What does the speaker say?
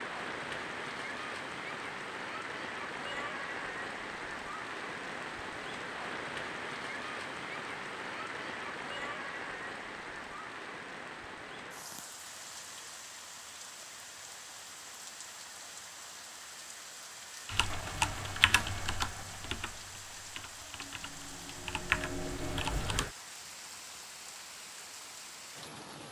(no speech)